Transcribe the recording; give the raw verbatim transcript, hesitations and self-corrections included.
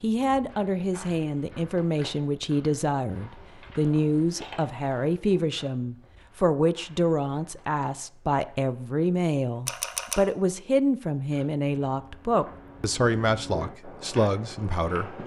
He had under his hand the information which he desired, the news of Harry Feversham, for which Durrance asked by every mail, but it was hidden from him in a locked book. Sorry, matchlock, slugs, and powder.